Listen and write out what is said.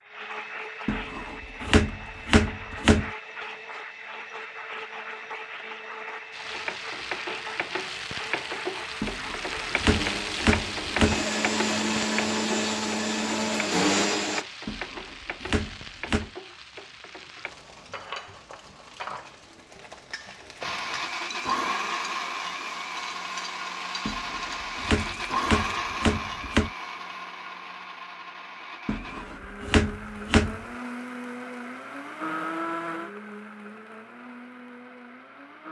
(no speech)